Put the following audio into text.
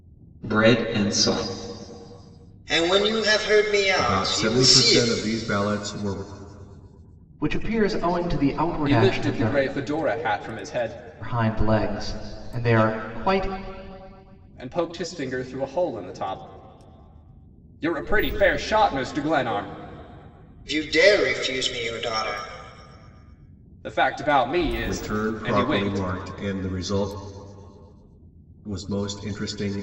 bread and salt. And when you have heard me out, 70% of these ballots were... Which appears owing to the outward action of their gray fedora hat from his head. Hind legs, and they are quite... And poked his finger through a hole in the top. You're a pretty fair shot, Mr. Glenarm. You dare refuse me your daughter. The fact about me is... Return properly marked, and the result was most interesting